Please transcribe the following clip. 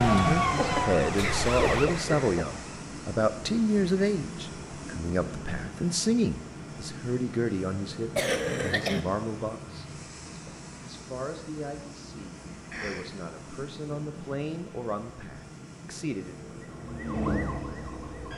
head and saw a little Savoyard, about 10 years of age, coming up the path and singing, his hurdy-gurdy on his hip and his marble box. As far as the eye could see, there was not a person on the plain or on the path, exceeded it.